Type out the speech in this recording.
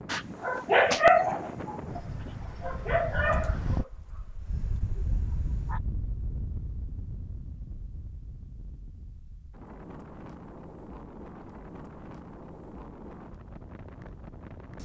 (no speech)